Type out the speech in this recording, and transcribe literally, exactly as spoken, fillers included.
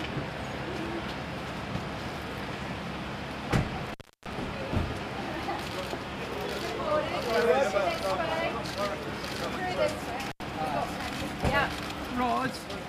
(no speech)